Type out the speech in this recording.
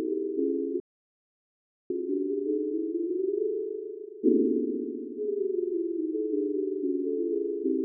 (no speech)